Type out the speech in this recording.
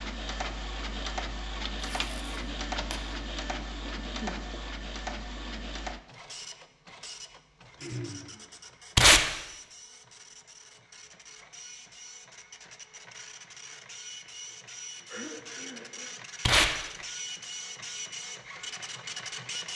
(no speech)